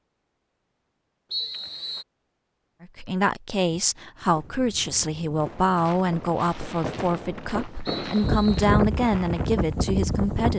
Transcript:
In that case, how courteously he will bow and go up for the forfeit cup, and come down again and give it to his competitor.